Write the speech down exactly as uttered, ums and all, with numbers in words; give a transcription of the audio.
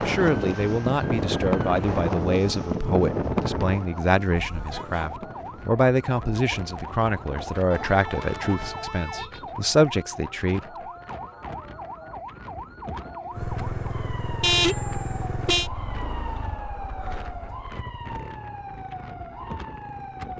Assuredly they will not be disturbed either by the lays of a poet displaying the exaggeration of his craft, or by the compositions of the chroniclers that are attractive at truth's expense. The subjects they treat